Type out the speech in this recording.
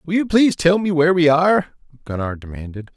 "Will you please tell me where we are?" Gunnar demanded.